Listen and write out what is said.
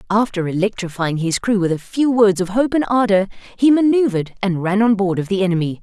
After electrifying his crew with a few words of hope and ardor, he maneuvered and ran on board of the enemy.